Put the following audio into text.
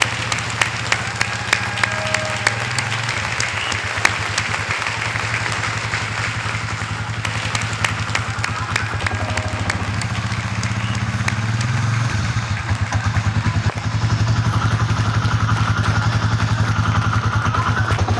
(no speech)